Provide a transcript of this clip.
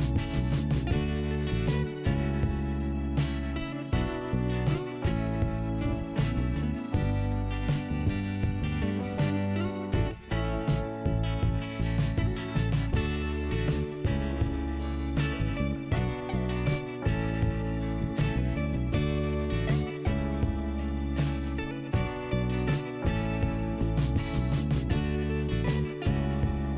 (no speech)